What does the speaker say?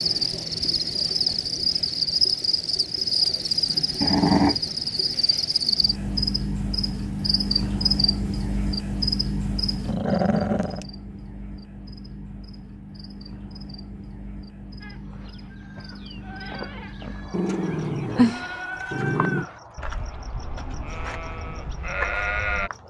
(no speech)